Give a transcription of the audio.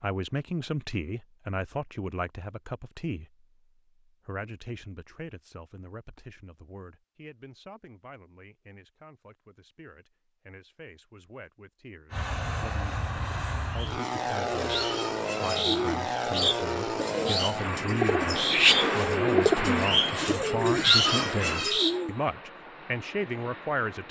"I was making some tea, and I thought you would like to have a cup of tea." Her agitation betrayed itself in the repetition of the word. He had been sobbing violently in his conflict with the spirit, and his face was wet with tears. He had often dreamed of this, but had always put it off to some far distant day. Much, and shaving requires